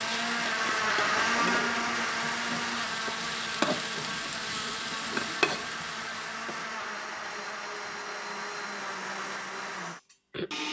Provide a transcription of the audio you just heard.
(no speech)